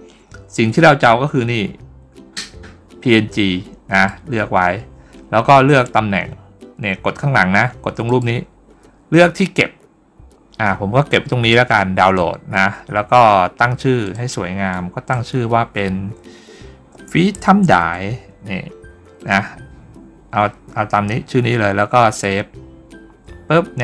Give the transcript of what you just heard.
สิ่งที่เราจะเอาก็คือนี่ PNG นะเลือกไว้แล้วก็เลือกตำแหน่งเนี่ยกดข้างหลังนะกดตรงรูปนี้เลือกที่เก็บผมก็เก็บตรงนี้แล้วกันดาวน์โหลดนะแล้วก็ตั้งชื่อให้สวยงามก็ตั้งชื่อว่าเป็นฟีดทำได้นี่นะเอาตามนี้ชื่อนี้เลยแล้วก็เซฟปุ๊บ